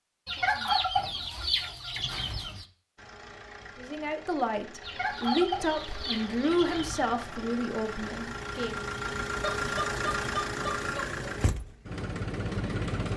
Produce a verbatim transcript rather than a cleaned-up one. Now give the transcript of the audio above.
Using out the light, leaped up and drew himself through the opening. Game.